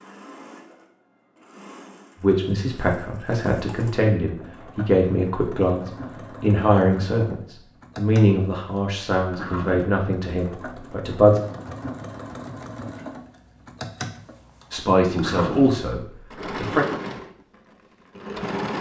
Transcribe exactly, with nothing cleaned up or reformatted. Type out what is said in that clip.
which Missus Packard has had to continue. He gave me a quick glance. In hiring servants, the meaning of the harsh sounds conveyed nothing to him, but to Bud's despised himself also. The French